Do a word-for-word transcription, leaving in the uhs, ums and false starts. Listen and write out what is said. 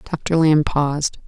Doctor Lamb paused.